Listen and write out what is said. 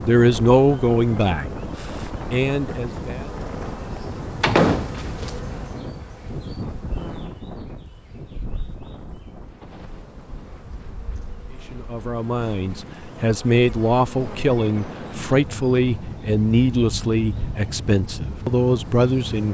There is no going back. And as bad. Of our minds has made lawful killing frightfully and needlessly expensive. Those brothers in